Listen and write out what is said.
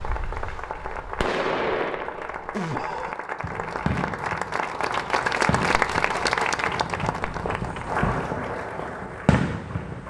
(no speech)